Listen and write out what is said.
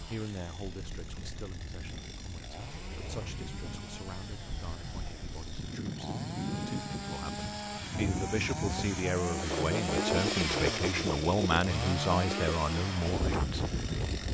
Here and there, whole districts were still in possession of the Commonwealth, but such districts were surrounded and guarded by heavy bodies of troops. Two things will happen. Either the bishop will see the error of his way and return from his vacation a well man in whose eyes there are no more rings,